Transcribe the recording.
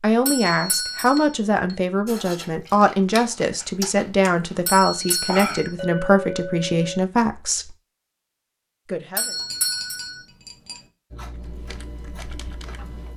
I only ask, how much of that unfavorable judgment ought in justice to be set down to the fallacies connected with an imperfect appreciation of facts? Good heavens!